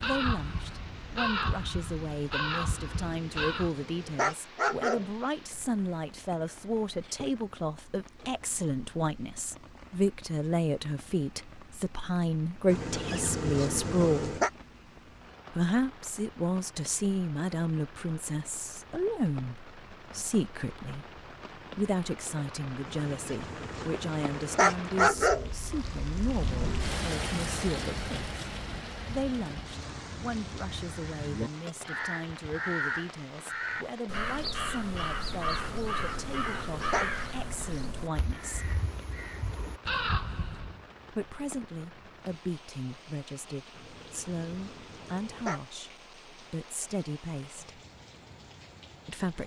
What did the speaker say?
They lunched. One brushes away the mist of time to recall the details, where the bright sunlight fell athwart a tablecloth of excellent whiteness. Victor lay at her feet, supine, grotesquely asprawl. Perhaps it was to see Madame la Princesse alone, secretly, without exciting the jealousy, which I understand is supernormal of Monsieur le Prince. They lunched. One brushes away the mist of time to recall the details, where the bright sunlight fell athwart a tablecloth of excellent whiteness. But presently a beating registered, slow and harsh, but steady-paced. Fabric